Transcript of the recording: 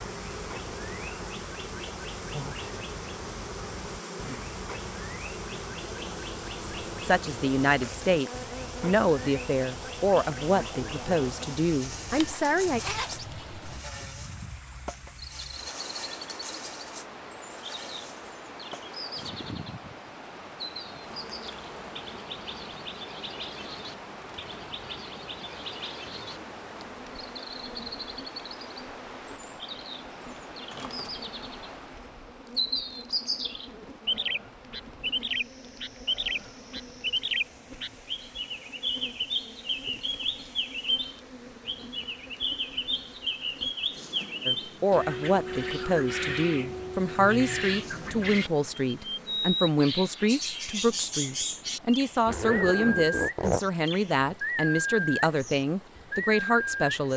such as the United States, know of the affair or of what they propose to do. I'm sorry, or of what they propose to do. From Harley Street to Wimpole Street, and from Wimpole Street to Brook Street. And he saw Sir William this, and Sir Henry that, and Mr. the other thing, the great heart specialist.